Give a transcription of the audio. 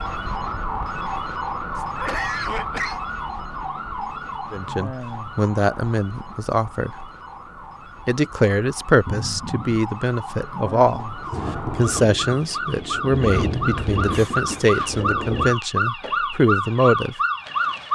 When that amendment was offered, it declared its purpose to be the benefit of all. Concessions which were made between the different states in the convention prove the motive.